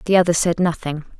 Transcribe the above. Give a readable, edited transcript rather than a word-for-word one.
The other said nothing.